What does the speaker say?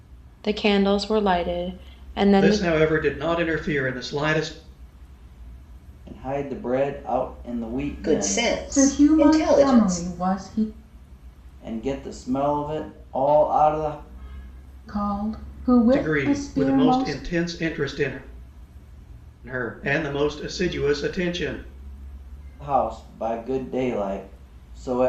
The candles were lighted, and then... This, however, did not interfere in the slightest... And hide the bread out in the wheat bin. Good sense. The human family was he... And get the smell of it all out of the... Called, who with the most intense interest in her, and the most assiduous attention. House by good daylight, so